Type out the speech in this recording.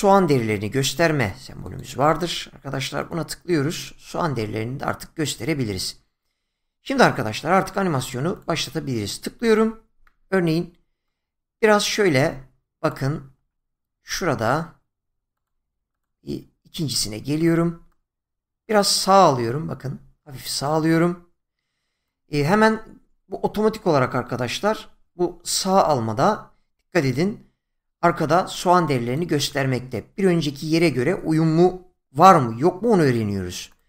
soğan derilerini gösterme sembolümüz vardır. Arkadaşlar buna tıklıyoruz. Soğan derilerini de artık gösterebiliriz. Şimdi arkadaşlar artık animasyonu başlatabiliriz. Tıklıyorum. Örneğin biraz şöyle bakın şurada ikincisine geliyorum. Biraz sağ alıyorum. Bakın hafif sağ alıyorum. Hemen bu otomatik olarak arkadaşlar bu sağ almada dikkat edin. Arkada soğan derilerini göstermekte. Bir önceki yere göre uyumlu var mı yok mu onu öğreniyoruz.